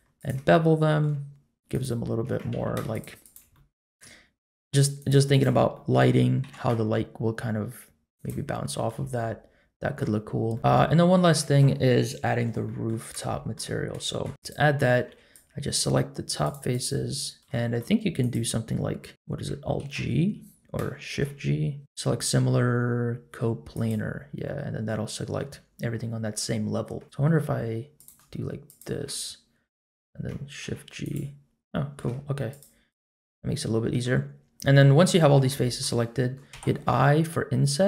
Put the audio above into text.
and bevel them. Gives them a little bit more like, just thinking about lighting, how the light will kind of maybe bounce off of that. That could look cool. And then one last thing is adding the rooftop material. So to add that, I just select the top faces, and I think you can do something like, what is it, Alt G or Shift G? Select similar coplanar, yeah, and then that'll select everything on that same level. So I wonder if I do like this, and then Shift G. Oh, cool, okay. That makes it a little bit easier. And then once you have all these faces selected, hit I for inset.